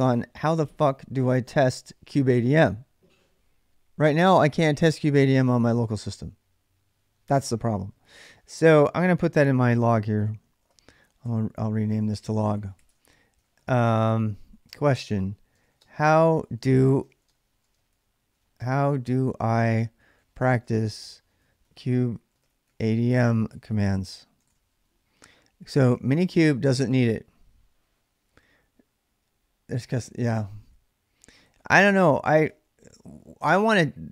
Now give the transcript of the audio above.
on how the fuck do I test KubeADM. Right now, I can't test KubeADM on my local system. That's the problem. So I'm going to put that in my log here. I'll rename this to log. Question: How do I practice KubeADM commands? So Minikube doesn't need it. It's because, yeah, I don't know. I want to